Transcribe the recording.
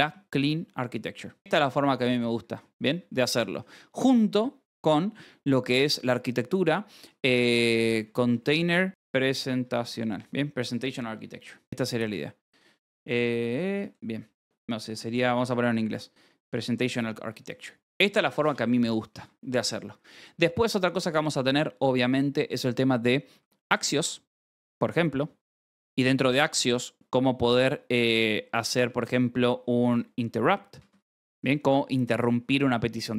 la Clean Architecture. Esta es la forma que a mí me gusta, ¿bien? De hacerlo. Junto con lo que es la arquitectura container presentacional. Bien, Presentation Architecture. Esta sería la idea. Bien, no sé, sería, vamos a ponerlo en inglés. Presentation Architecture. Esta es la forma que a mí me gusta de hacerlo. Después, otra cosa que vamos a tener, obviamente, es el tema de Axios, por ejemplo. Y dentro de Axios, cómo poder hacer, por ejemplo, un interrupt. Bien, cómo interrumpir una petición.